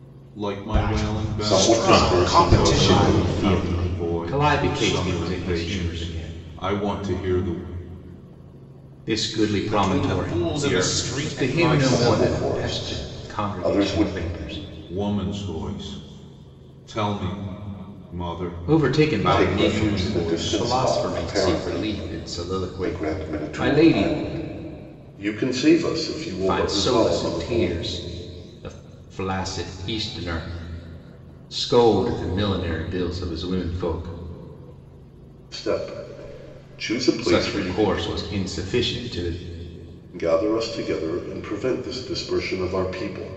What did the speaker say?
Like my wailing bell. Strong competition. Calliope music again. I want to hear the... This goodly promontory. Fools in the street to hear no more than a pestilent congregation of vapors. Woman's voice. Tell me, mother. Overtaken by nature's voice, philosophers seek relief in soliloquy. My lady, you conceive us if you will find solace in tears. The flaccid Easterner scold at the millinery bills of his women folk. Step. Choose a place. Such recourse was insufficient to gather us together and prevent this dispersion of our people.